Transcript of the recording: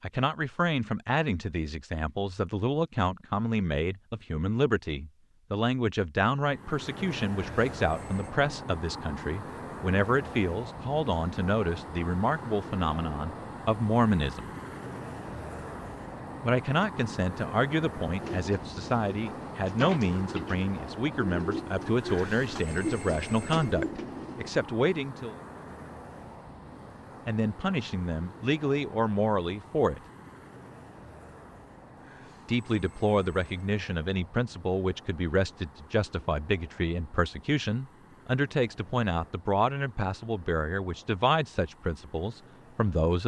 I cannot refrain from adding to these examples of the little account commonly made of human liberty, the language of downright persecution which breaks out from the press of this country whenever it feels called on to notice the remarkable phenomenon of Mormonism. But I cannot consent to argue the point as if society had no means of bringing its weaker members up to its ordinary standards of rational conduct, except waiting till and then punishing them legally or morally for it. Deeply deplore the recognition of any principle which could be wrested to justify bigotry and persecution, undertakes to point out the broad and impassable barrier which divides such principles from those